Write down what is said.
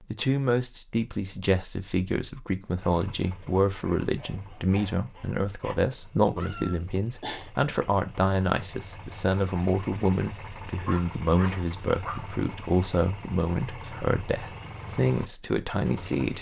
The two most deeply suggestive figures of Greek mythology were for religion Demeter, an earth goddess, not one of the Olympians, and for art Dionysus, the son of a mortal woman to whom the moment of his birth had proved also the moment of her death. Thanks to a tiny seed